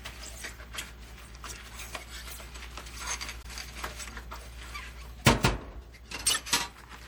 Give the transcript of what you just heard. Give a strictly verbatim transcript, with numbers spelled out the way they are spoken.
(no speech)